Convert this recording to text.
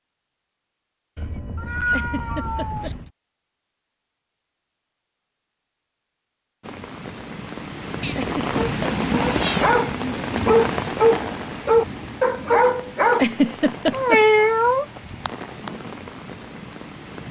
(no speech)